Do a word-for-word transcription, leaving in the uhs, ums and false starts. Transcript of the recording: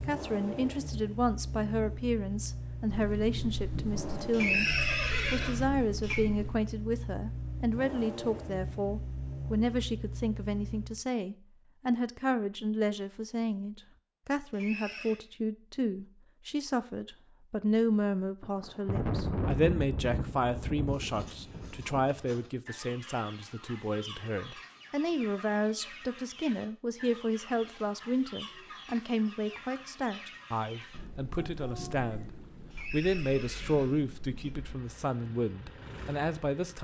Catherine, interested at once by her appearance and her relationship to Mister Tilney, was desirous of being acquainted with her, and readily talked therefore, whenever she could think of anything to say, and had courage and leisure for saying it. Catherine had fortitude too. She suffered, but no murmur passed her lips. I then made Jack fire three more shots to try if they would give the same sound as the two boys had heard. A neighbour of ours, Doctor Skinner, was here for his health last winter, and came away quite stout. I and put it on a stand. We then made a straw roof to keep it from the sun and wind, and as by this time